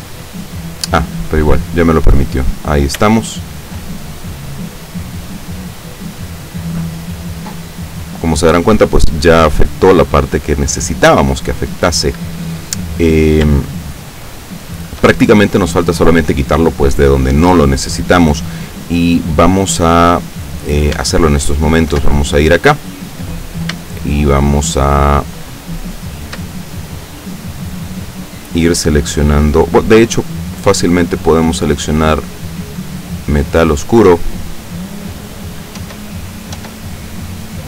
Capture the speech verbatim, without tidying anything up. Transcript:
Ah, pero igual, ya me lo permitió. Ahí estamos. Como se darán cuenta, pues ya afectó la parte que necesitábamos que afectase. Eh, prácticamente nos falta solamente quitarlo pues de donde no lo necesitamos. Y vamos a eh, hacerlo en estos momentos. Vamos a ir acá. Y vamos a ir seleccionando. Bueno, de hecho, fácilmente podemos seleccionar metal oscuro.